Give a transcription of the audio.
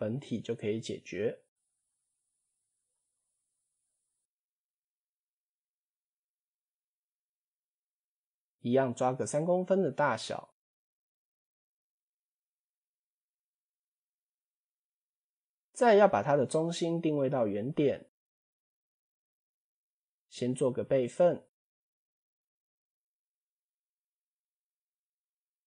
本体就可以解决。一样抓个3公分的大小。再要把它的中心定位到原点，先做个备份。